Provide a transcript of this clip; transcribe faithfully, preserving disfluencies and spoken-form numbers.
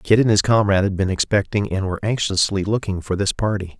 Kit and his comrade had been expecting and were anxiously looking for this party.